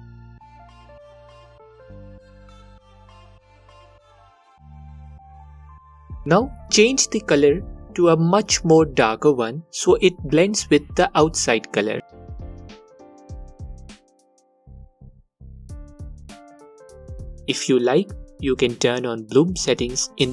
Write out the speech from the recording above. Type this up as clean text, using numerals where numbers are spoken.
Now change the color to a much more darker one so it blends with the outside color. If you like, you can turn on bloom settings in